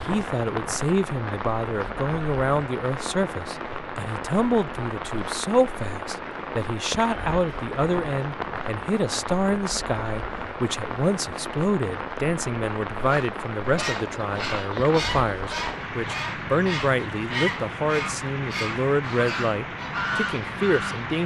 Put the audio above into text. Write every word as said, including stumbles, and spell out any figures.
He thought it would save him the bother of going around the Earth's surface, and he tumbled through the tube so fast that he shot out at the other end and hit a star in the sky, which at once exploded. Dancing men were divided from the rest of the tribe by a row of fires, which, burning brightly, lit the horrid scene with a lurid red light, kicking fierce and dangerous